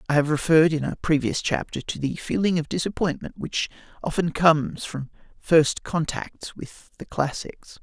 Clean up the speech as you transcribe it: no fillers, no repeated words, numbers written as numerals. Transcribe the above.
I have referred in a previous chapter to the feeling of disappointment which often comes from first contacts with the classics.